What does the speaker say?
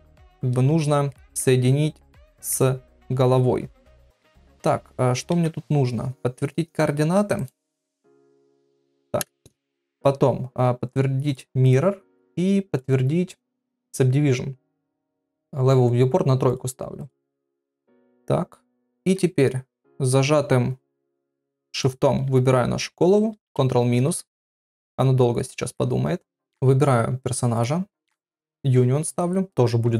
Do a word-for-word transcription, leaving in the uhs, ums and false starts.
как бы нужно соединить с головой. Так, а что мне тут нужно? Подтвердить координаты. Так, потом а, подтвердить mirror и подтвердить subdivision. Level viewport на тройку ставлю. Так, и теперь зажатым шифтом выбираю нашу голову, контрол минус. Оно долго сейчас подумает. Выбираю персонажа, Union ставлю, тоже будет